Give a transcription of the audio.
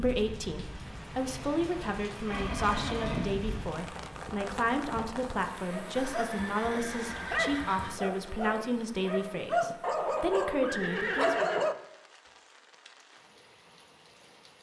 November 18th. I was fully recovered from my exhaustion of the day before, and I climbed onto the platform just as the Nautilus's chief officer was pronouncing his daily phrase. Then it occurred to me that